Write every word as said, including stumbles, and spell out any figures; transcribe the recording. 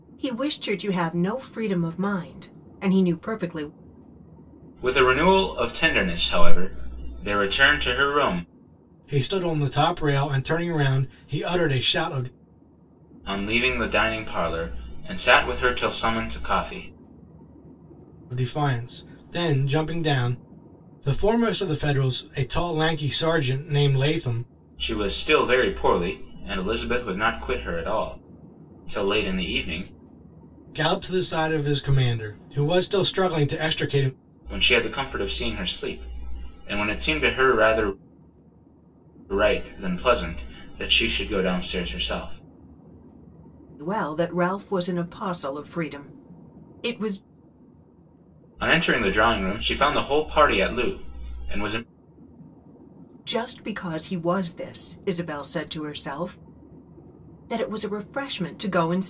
He wished her to have no freedom of mind, and he knew perfectly. With a renewal of tenderness, however, they returned to her room. He stood on the top rail, and turning round, he uttered a shout of on leaving the dining parlour, and sat with her till summoned to coffee. Defiance. Then, jumping down, the foremost of the Federals, a tall, lanky sergeant named Latham. She was still very poorly, and Elizabeth would not quit her at all, till late in the evening. Galloped to the side of his commander, who was still struggling to extricate him, when she had the comfort of seeing her sleep, and when it seemed to her rather right than pleasant that she should go downstairs herself. Well, that Ralph was an apostle of freedom. It was... On entering the drawing-room, she found the whole party at loo, and was... Just because he was this, Isabel said to herself, that it was a refreshment to go and